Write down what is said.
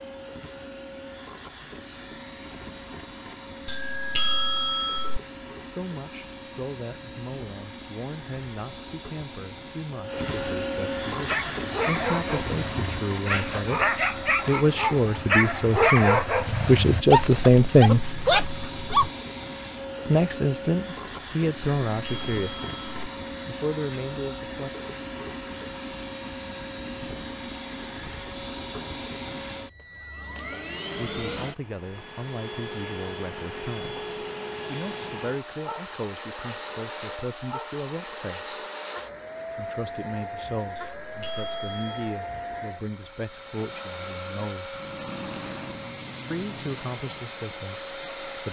So much so that Mola warned him not to pamper too much for his disposition. I thought the safety true when I said it. It was sure to be so soon, which is just the same thing. Next instant, he had thrown off his seriousness, and for the remainder of the flight which was altogether unlike his usual reckless tone. We noticed a very clear echo as we passed close to a perpendicular rock face. I trust it may be so, and perhaps the new year will bring us better fortune than the old. Free to accomplish this business,